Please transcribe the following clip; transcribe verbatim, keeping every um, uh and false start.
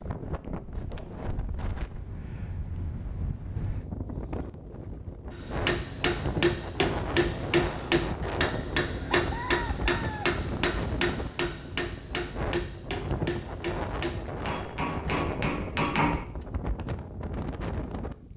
(no speech)